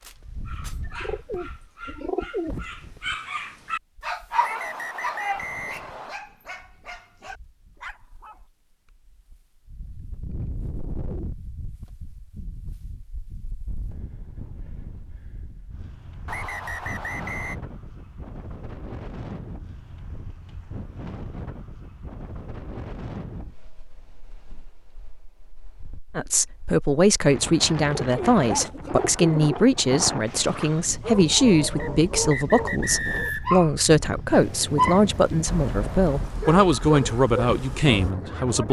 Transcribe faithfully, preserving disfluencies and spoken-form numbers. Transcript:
Purple waistcoats reaching down to their thighs, buckskin knee breeches, red stockings, heavy shoes with big silver buckles, long shirt-out coats with large buttons and mother of pearl. When I was going to rub it out, you came, and I was obliged